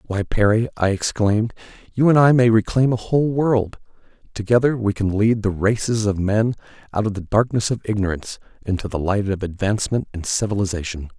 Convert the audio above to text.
"Why, Perry," I exclaimed, "you and I may reclaim a whole world. Together we can lead the races of men out of the darkness of ignorance into the light of advancement and civilization."